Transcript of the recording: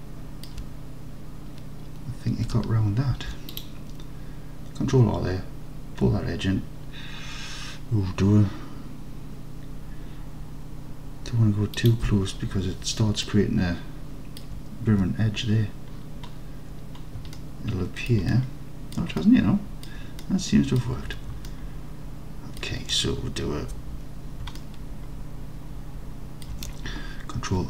I think I got round that. Control R there, pull that edge in. Ooh, don't want to go too close because it starts creating a bit of an edge there. It'll appear. No, it hasn't, you know. That seems to have worked. Okay, so we'll do a Control